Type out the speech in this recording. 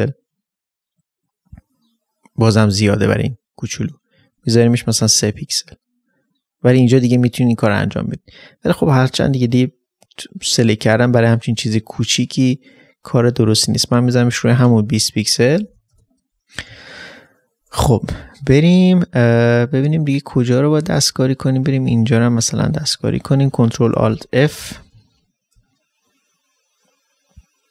بازم زیاده برای این کوچولو، میذاریمش مثلا 3 پیکسل، ولی اینجا دیگه میتونید این کار انجام بدید. ولی خب هرچند دیگه سلکت کردم برای همچین چیز کوچیکی کار درستی نیست. من میذارمش روی همون 20 پیکسل. خب بریم ببینیم دیگه کجا رو باید دستکاری کنیم. بریم اینجا رو مثلا دستکاری کنیم، کنترل آلت F.